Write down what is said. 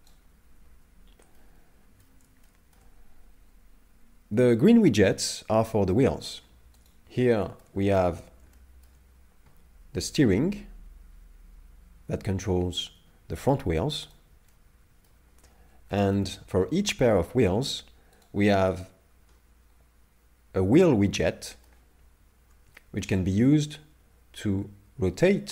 The green widgets are for the wheels. Here we have the steering that controls the front wheels. And for each pair of wheels, we have a wheel widget, which can be used to rotate